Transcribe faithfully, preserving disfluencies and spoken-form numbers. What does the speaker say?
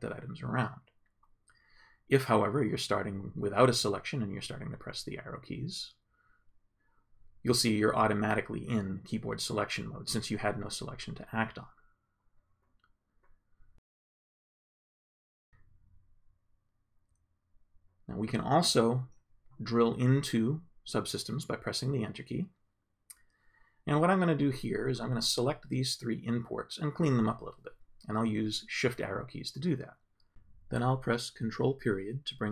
that item's around. If, however, you're starting without a selection and you're starting to press the arrow keys, you'll see you're automatically in keyboard selection mode since you had no selection to act on. Now we can also drill into subsystems by pressing the Enter key. And what I'm going to do here is I'm going to select these three imports and clean them up a little bit. And I'll use Shift arrow keys to do that. Then I'll press Control period to bring